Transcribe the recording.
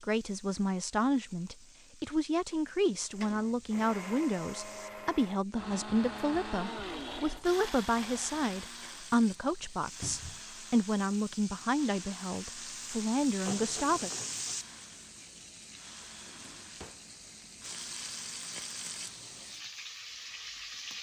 Great as was my astonishment, it was yet increased when, on looking out of windows, I beheld the husband of Philippa, with Philippa by his side, on the coach-box, and when on looking behind I beheld Philander and Gustavus.